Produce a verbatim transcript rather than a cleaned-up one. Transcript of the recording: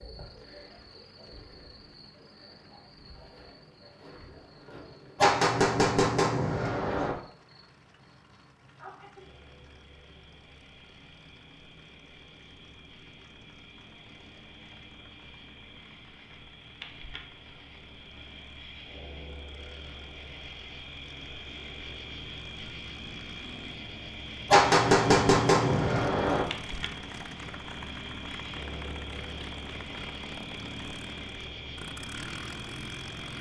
(no speech)